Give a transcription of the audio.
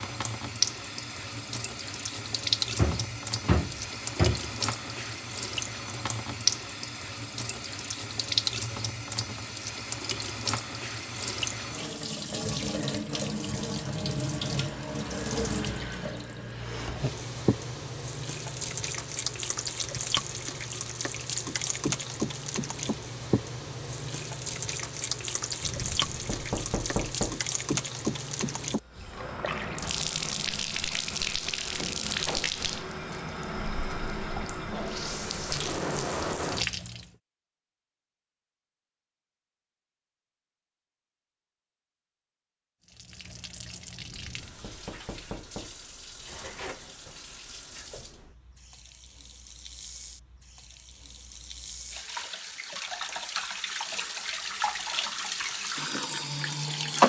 (no speech)